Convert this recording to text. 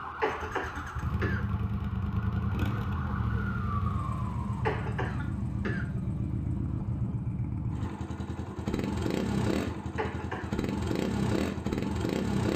(no speech)